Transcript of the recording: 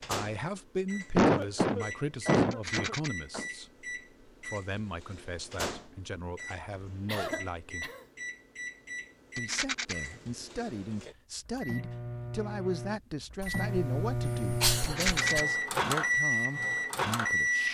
I have been pitiless in my criticism of the economists. For them, I confess that, in general, I have no liking. We sat there and studied till I was that distressed I didn't know what to do. And then he says, "You're calm," and I could have